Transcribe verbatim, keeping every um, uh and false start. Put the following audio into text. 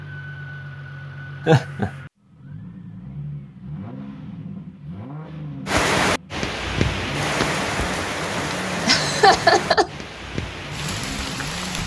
(no speech)